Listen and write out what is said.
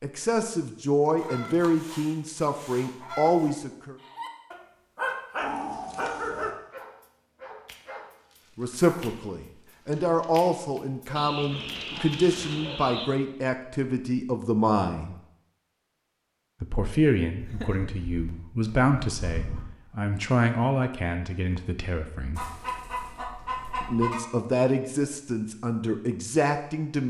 Excessive joy and very keen suffering always occur. Reciprocally, and are also in common conditioned by great activity of the mind. The Porphyrian, according to you, was bound to say, I am trying all I can to get into the tariff ring. Of that existence under exacting demands